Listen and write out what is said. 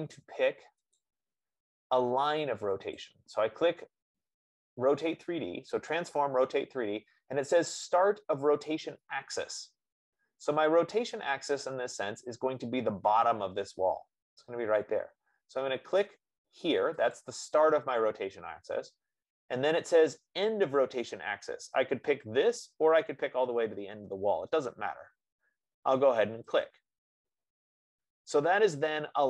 to pick a line of rotation. So I click rotate 3D, so transform, rotate 3D, and it says start of rotation axis. So my rotation axis in this sense is going to be the bottom of this wall. It's going to be right there. So I'm going to click here. That's the start of my rotation axis. And then it says end of rotation axis. I could pick this, or I could pick all the way to the end of the wall. It doesn't matter. I'll go ahead and click. So that is then a